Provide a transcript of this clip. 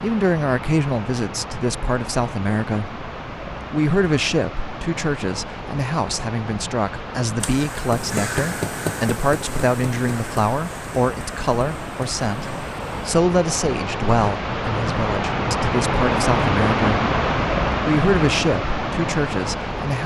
Even during our occasional visits to this part of South America, we heard of a ship, 2 churches, and a house having been struck. As the bee collects nectar and departs without injuring the flower, or its color or scent, so let a sage dwell in his village. To this part of South America, we heard of a ship, 2 churches, and a house